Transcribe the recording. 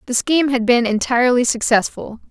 The scheme had been entirely successful.